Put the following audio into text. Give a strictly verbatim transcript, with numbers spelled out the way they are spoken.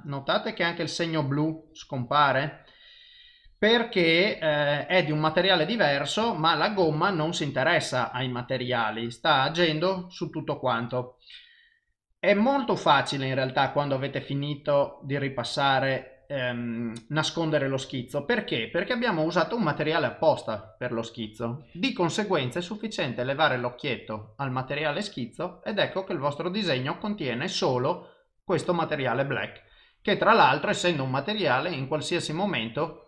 notate che anche il segno blu scompare perché eh, è di un materiale diverso, ma la gomma non si interessa ai materiali, sta agendo su tutto quanto. È molto facile in realtà, quando avete finito di ripassare, ehm, nascondere lo schizzo. Perché? Perché abbiamo usato un materiale apposta per lo schizzo. Di conseguenza è sufficiente levare l'occhietto al materiale schizzo ed ecco che il vostro disegno contiene solo questo materiale black, che tra l'altro, essendo un materiale, in qualsiasi momento